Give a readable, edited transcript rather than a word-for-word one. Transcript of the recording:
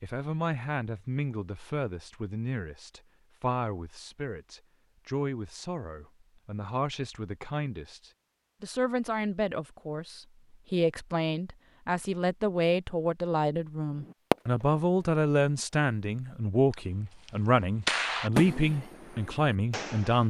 If ever my hand hath mingled the furthest with the nearest, fire with spirit, joy with sorrow, and the harshest with the kindest. The servants are in bed, of course, he explained, as he led the way toward the lighted room. And above all that I learned standing and walking and running and leaping and climbing and dancing.